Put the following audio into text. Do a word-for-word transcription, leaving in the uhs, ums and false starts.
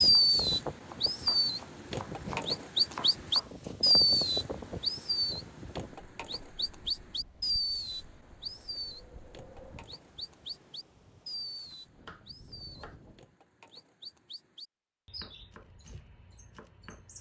(no speech)